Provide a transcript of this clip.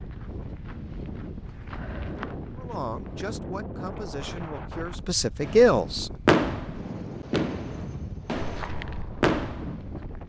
Along, just what composition will cure specific ills?